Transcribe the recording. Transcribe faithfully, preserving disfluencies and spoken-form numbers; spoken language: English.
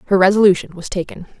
Her resolution was taken.